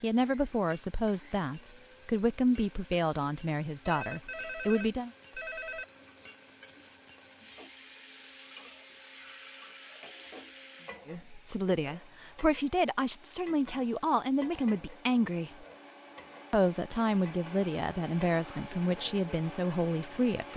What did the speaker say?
He had never before supposed that, could Wickham be prevailed on to marry his daughter, it would be done. Said Lydia, for if you did, I should certainly tell you all, and then Wickham would be angry. I suppose that time would give Lydia that embarrassment from which she had been so wholly free at